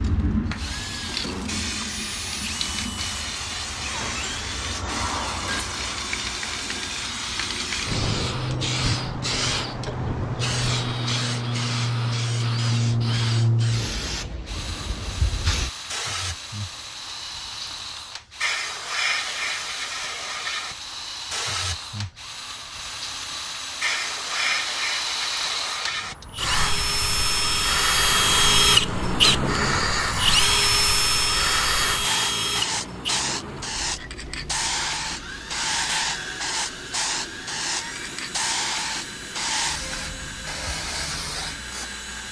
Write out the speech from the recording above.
(no speech)